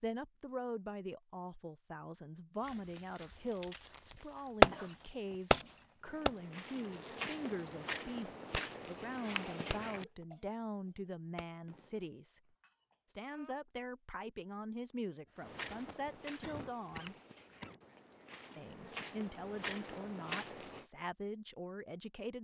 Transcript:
Then up the road by the awful thousands, vomiting out of hills, sprawling from caves, curling huge fingers of beasts around and about and down to the man-cities. Stands up there piping on his music from sunset until dawn. Names, intelligent or not, savage or educated